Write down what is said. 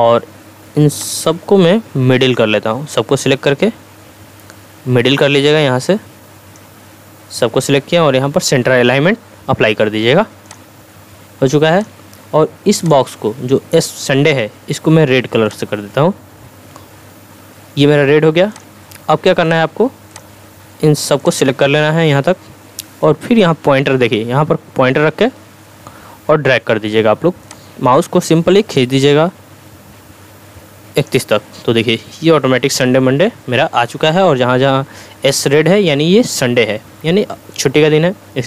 और इन सबको मैं मिडिल कर लेता हूँ। सबको सिलेक्ट करके मिडिल कर लीजिएगा, यहाँ से सबको सिलेक्ट किया और यहाँ पर सेंटर अलाइनमेंट अप्लाई कर दीजिएगा। हो चुका है। और इस बॉक्स को जो एस संडे है इसको मैं रेड कलर से कर देता हूँ। ये मेरा रेड हो गया। अब क्या करना है, आपको इन सबको सिलेक्ट कर लेना है यहाँ तक और फिर यहाँ पॉइंटर देखिए, यहाँ पर पॉइंटर रख के और ड्रैग कर दीजिएगा। आप लोग माउस को सिंपली खींच दीजिएगा 31 तक। तो देखिए ये ऑटोमेटिक संडे मंडे मेरा आ चुका है और जहाँ जहाँ एस रेड है यानी ये संडे है, यानी छुट्टी का दिन है।